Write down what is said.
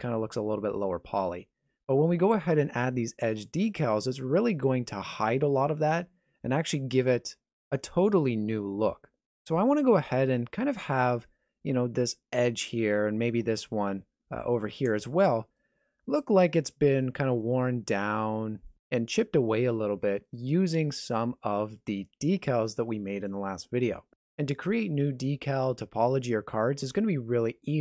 kind of looks a little bit lower poly. But when we go ahead and add these edge decals, it's really going to hide a lot of that and actually give it a totally new look. So I want to go ahead and kind of have, you know, this edge here and maybe this one over here as well look like it's been kind of worn down and chipped away a little bit using some of the decals that we made in the last video. And to create new decal topology or cards is going to be really easy.